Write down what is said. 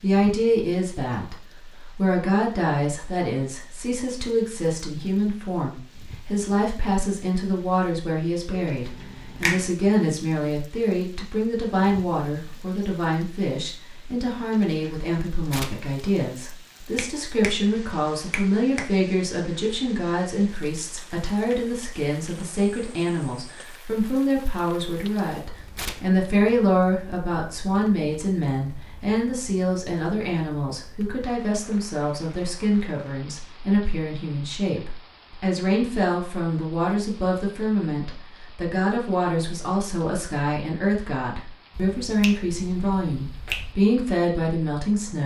The idea is that where a god dies, that is, ceases to exist in human form, his life passes into the waters where he is buried, and this again is merely a theory to bring the divine water or the divine fish into harmony with anthropomorphic ideas. This description recalls the familiar figures of Egyptian gods and priests attired in the skins of the sacred animals from whom their powers were derived, and the fairy lore about swan maids and men, and the seals and other animals who could divest themselves of their skin coverings and appear in human shape. As rain fell from the waters above the firmament, the god of waters was also a sky and earth god. Rivers are increasing in volume, being fed by the melting snow